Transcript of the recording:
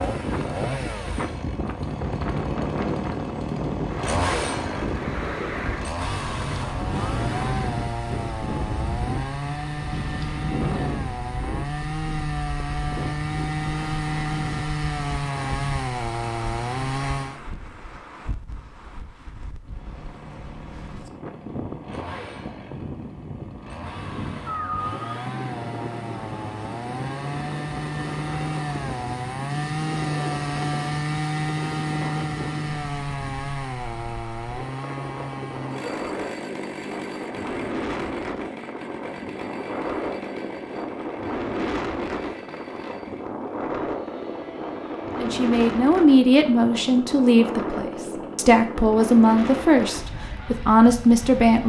She made no immediate motion to leave the place. Stackpole was among the first, with honest Mr. Bant